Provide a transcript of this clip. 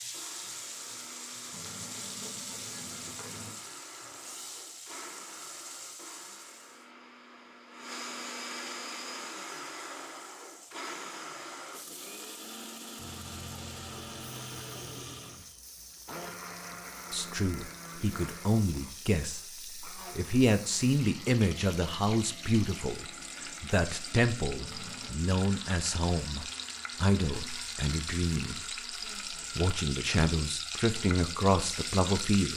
It's true, he could only guess. If he had seen the image of the house beautiful, that temple known as home, idle and a dream, watching the shadows drifting across the plover field,